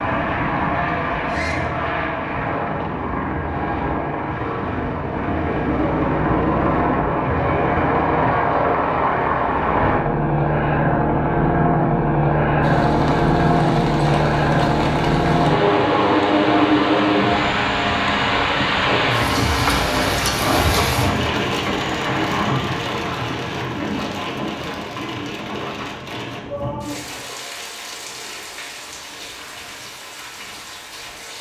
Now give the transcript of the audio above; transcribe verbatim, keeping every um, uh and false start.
(no speech)